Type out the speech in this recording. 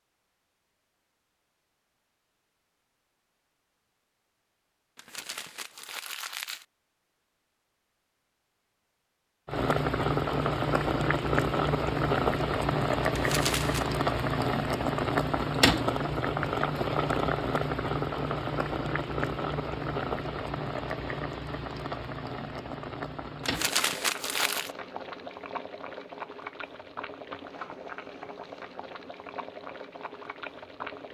(no speech)